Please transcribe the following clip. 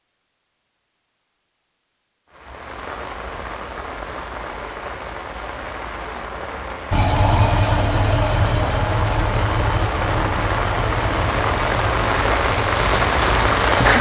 (no speech)